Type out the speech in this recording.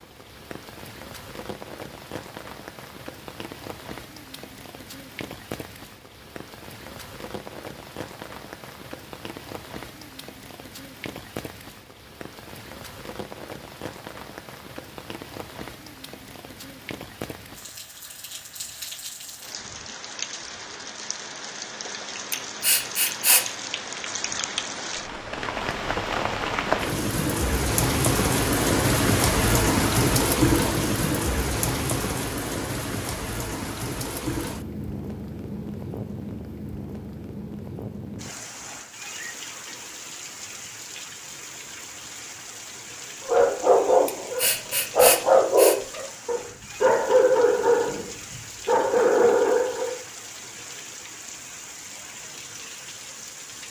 (no speech)